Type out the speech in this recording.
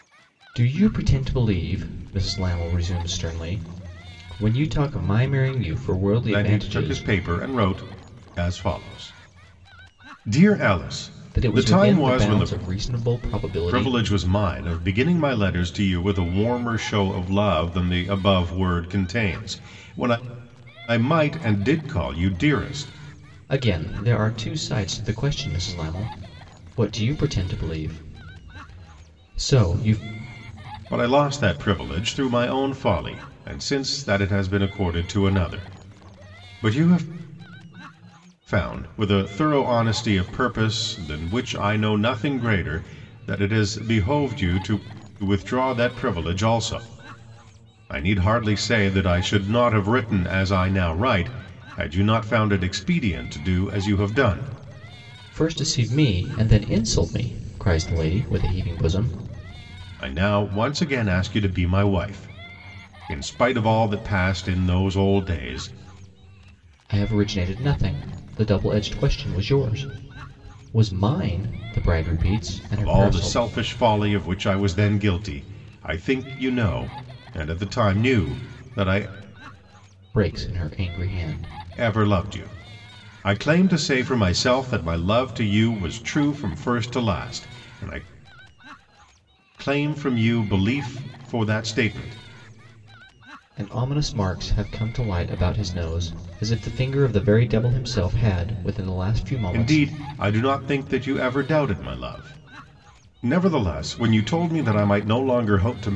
"Do you pretend to believe," Mrs. Lamel resumed sternly, "when you talk of my marrying you for worldly advantages—" Then he took his paper and wrote as follows: "Dear Alice, that it was the time was when the reasonable probability privilege was mine of beginning my letters to you with a warmer show of love than the above word contains, when I might and did call you dearest." Again, there are two sides to the question, Mrs. Lamel. What do you pretend to believe? But I lost that privilege through my own folly, and since that it has been accorded to another. But you have found, with a thorough honesty of purpose, than which I know nothing greater, that it has behoved you to withdraw that privilege also. I need hardly say that I should not have written as I now write, had you not found it expedient to do as you have done. "First deceive me, and then insult me," cries the lady, with a heaving bosom. "I now once again ask you to be my wife, in spite of all that passed in those old days." "I have originated nothing. The double-edged question was yours." "Was mine," the bride repeats, and her all the selfish folly of which I was then guilty, I think you know, and at the time knew, that I breaks in her angry hand. "Ever loved you. I claim to say for myself that my love to you was true from first to last, and I claim from you belief for that statement." And ominous marks have come to light about his nose, as if the finger of the very devil himself had, within the last few moments— "Indeed, I do not think that you ever doubted my love. Nevertheless, when you told me that I might no longer hope to